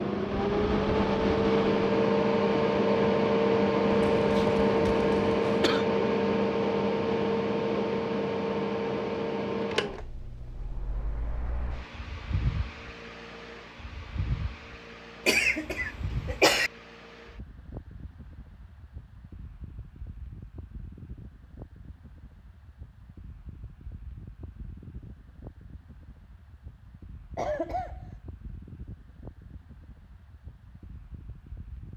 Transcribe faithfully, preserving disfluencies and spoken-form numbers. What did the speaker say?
(no speech)